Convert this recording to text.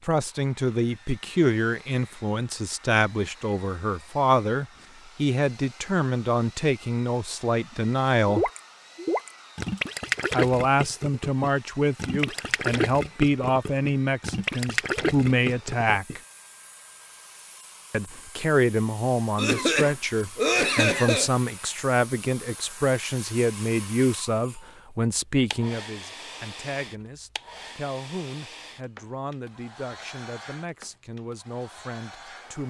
Trusting to the peculiar influence established over her father, he had determined on taking no slight denial. I will ask them to march with you and help beat off any Mexicans who may attack. Had carried him home on the stretcher, and from some extravagant expressions he had made use of when speaking of his antagonist, Calhoun had drawn the deduction that the Mexican was no friend to